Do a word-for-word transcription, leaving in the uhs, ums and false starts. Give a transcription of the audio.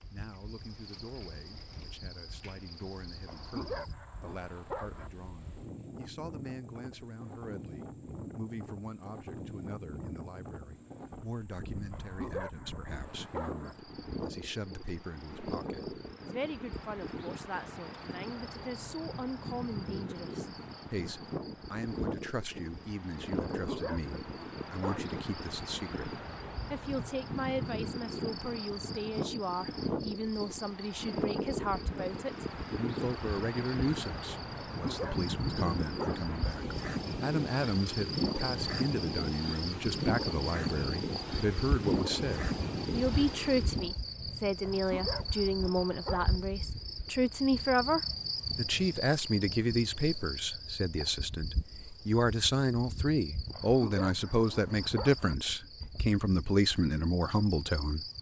Now, looking through the doorway, which had a sliding door and a heavy curtain, the latter partly drawn, he saw the man glance around hurriedly, moving from one object to another in the library. "More documentary evidence, perhaps," he murmured, as he shoved the paper into his pocket. "Very good fun, of course, that sort of thing, but it is so uncommon dangerous." "Hayes, I am going to trust you even as you have trusted me. I want you to keep this a secret." "If you'll take my advice, Miss Roper, you'll stay as you are, even though somebody should break his heart about it." "You folk are a regular nuisance," was the policeman's comment on coming back. Adam Adams had passed into the dining room just back of the library, but had heard what was said. "You'll be true to me," said Amelia during the moment of that embrace. "True to me forever?" "The chief asked me to give you these papers," said the assistant. "You are to sign all three." "Oh, then I suppose that makes a difference," came from the policeman in a more humble tone.